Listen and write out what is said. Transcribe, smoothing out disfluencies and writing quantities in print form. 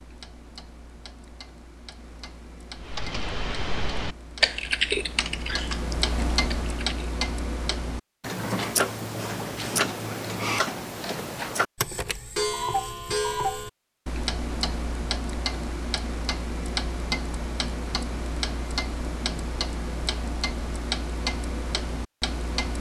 (no speech)